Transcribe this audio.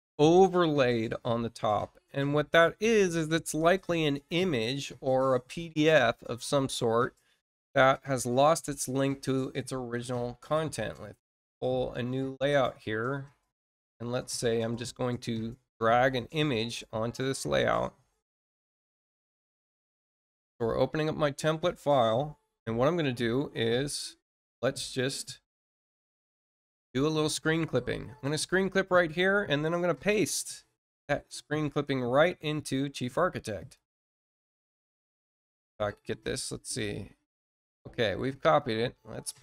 overlaid on the top. And what that is it's likely an image or a PDF of some sort that has lost its link to its original content. Let's pull a new layout here. And let's say I'm just going to drag an image onto this layout. So we're opening up my template file. And what I'm going to do is let's just do a little screen clipping. I'm going to screen clip right here, and then I'm going to paste that screen clipping right into Chief Architect. If I could get this, let's see. Okay, we've copied it. Let's